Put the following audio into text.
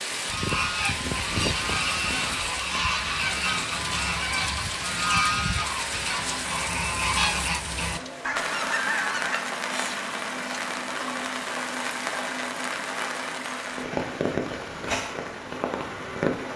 (no speech)